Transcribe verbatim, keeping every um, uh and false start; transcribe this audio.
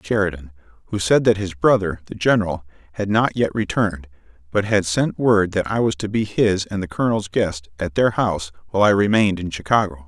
Sheridan, who said that his brother, the general, had not yet returned, but had sent word that I was to be his and the colonel's guest at their house while I remained in Chicago.